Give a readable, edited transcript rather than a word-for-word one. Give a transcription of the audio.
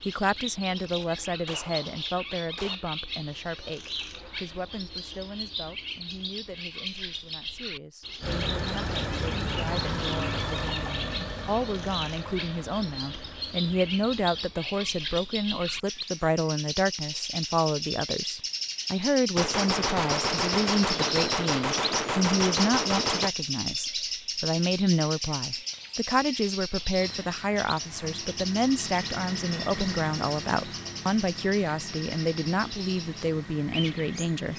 He clapped his hand to the left side of his head and felt there a big bump and a sharp ache. His weapons were still in his belt, and he knew that his injuries were not serious, though he had nothing save the drive and roar of the wind. All were gone, including his own mount, and he had no doubt that the horse had broken or slipped the bridle in the darkness and followed the others. I heard with some surprise his allusion to the great being, whom he was not wont to recognize, but I made him no reply. The cottages were prepared for the higher officers, but the men stacked arms in the open ground all about, won by curiosity, and they did not believe that they would be in any great danger.